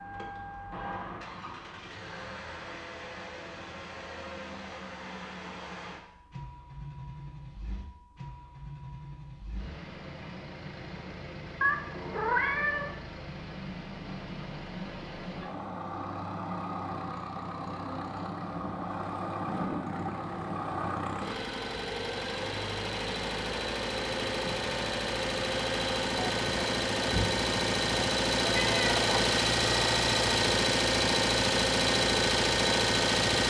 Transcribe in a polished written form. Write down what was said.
(no speech)